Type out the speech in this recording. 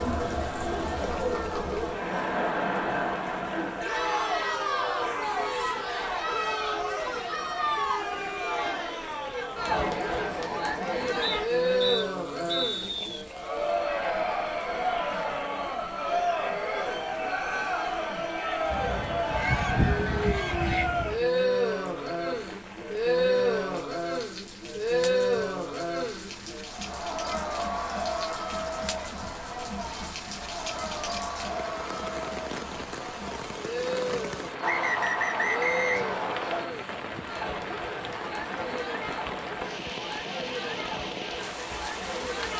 (no speech)